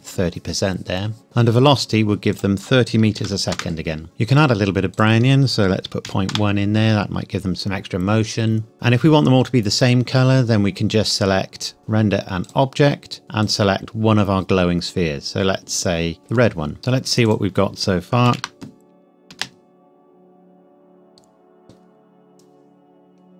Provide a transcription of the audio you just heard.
30% there, and a velocity would give them 30 meters a second again. You can add a little bit of Brownian, so let's put 0.1 in there, that might give them some extra motion. And if we want them all to be the same color, then we can just select render an object and select one of our glowing spheres. So let's say the red one. So let's see what we've got so far.